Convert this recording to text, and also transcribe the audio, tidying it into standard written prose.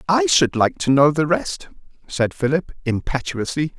"I should like to know the rest," said Philip impetuously.